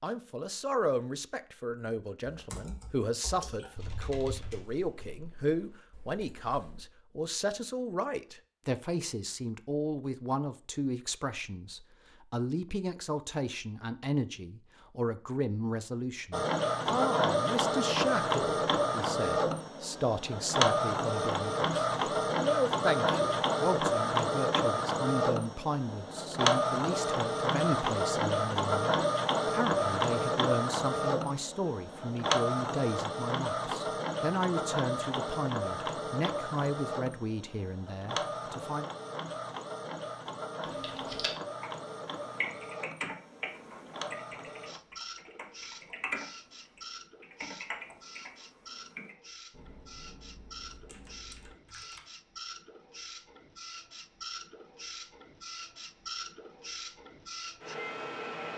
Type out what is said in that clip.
I'm full of sorrow and respect for a noble gentleman who has suffered for the cause of the real king, who, when he comes, will set us all right. Their faces seemed all with one of two expressions, a leaping exultation and energy, or a grim resolution. "Ah, Mr. Shackle," he said, starting slightly unbelievable. "No, thank you." Walton, by virtue of its unburned pine woods, seemed the least hurt of any place in Illinois. Apparently they had learned something of my story from me during the days of my lapse. Then I returned through the pine wood, neck high with red weed here and there, to find...